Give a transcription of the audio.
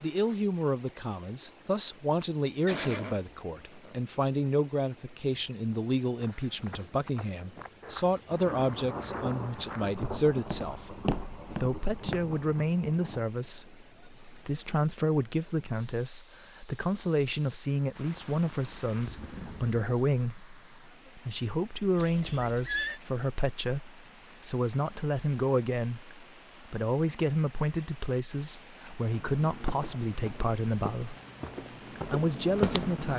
The ill humor of the Commons, thus wantonly irritated by the court, and finding no gratification in the legal impeachment of Buckingham, sought other objects on which it might exert itself. Though Pétya would remain in the service, this transfer would give the countess the consolation of seeing at least one of her sons under her wing, and she hoped to arrange matters for her Pétya so as not to let him go again, but always get him appointed to places where he could not possibly take part in a battle, and was jealous of Natalia